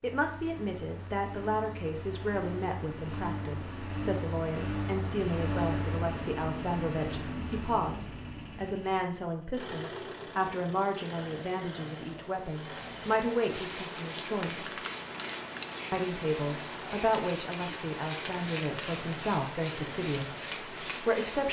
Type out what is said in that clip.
"It must be admitted that the latter case is rarely met with in practice," said the lawyer, and stealing a glance at Alexey Alexandrovitch, he paused, as a man selling pistols, after enlarging on the advantages of each weapon, might await his customer's choice. Writing tables, about which Alexey Alexandrovitch was himself very fastidious, were exceptionally